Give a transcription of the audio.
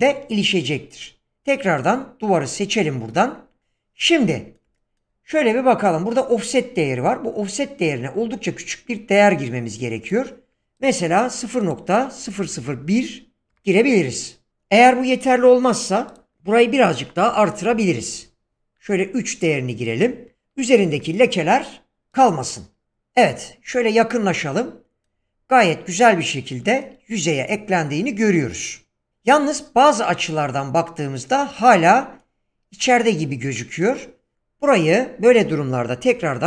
de ilişecektir. Tekrardan duvarı seçelim buradan. Şimdi şöyle bir bakalım. Burada offset değeri var. Bu offset değerine oldukça küçük bir değer girmemiz gerekiyor. Mesela 0.001 girebiliriz. Eğer bu yeterli olmazsa burayı birazcık daha artırabiliriz. Şöyle 3 değerini girelim. Üzerindeki lekeler kalmasın. Evet, şöyle yakınlaşalım. Gayet güzel bir şekilde yüzeye eklendiğini görüyoruz. Yalnız bazı açılardan baktığımızda hala içeride gibi gözüküyor. Burayı böyle durumlarda tekrardan